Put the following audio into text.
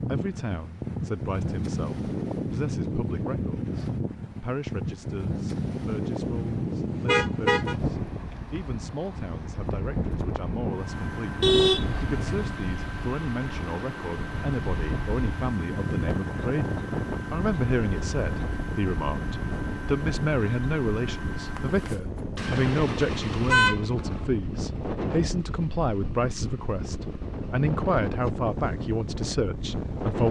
Every town, said Bryce to himself, possesses public records. Parish registers, burgess rolls, legend books. Even small towns have directories which are more or less complete. You could search these for any mention or record of anybody or any family of the name of Crane. I remember hearing it said, he remarked, that Miss Mary had no relations. The vicar, having no objection to learning the resultant fees, hastened to comply with Bryce's request and inquired how far back he wanted to search and for